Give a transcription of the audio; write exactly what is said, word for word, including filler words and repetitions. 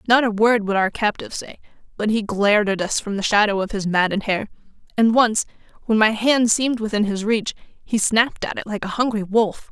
Not a word would our captive say, but he glared at us from the shadow of his matted hair, and once, when my hand seemed within his reach, he snapped at it like a hungry wolf.